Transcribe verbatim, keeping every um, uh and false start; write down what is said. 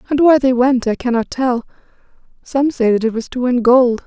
and where they went I cannot tell. Some say that it was to win gold,